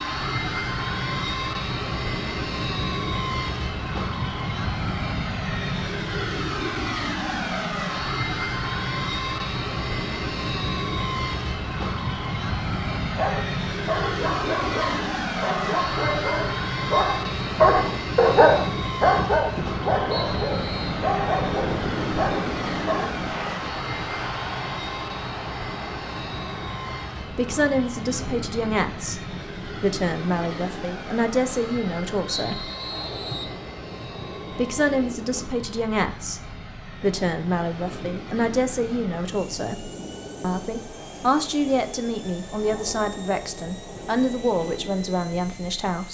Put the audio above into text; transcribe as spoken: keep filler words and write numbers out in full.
"Because I know he's a dissipated young ass," returned Mallow roughly, "and I dare say you know it also." "Because I know he's a dissipated young ass," returned Mallow roughly, "and I dare say you know it also." Hartley, "Ask Juliet to meet me on the other side of Rexton, under the wall which runs round the unfinished house."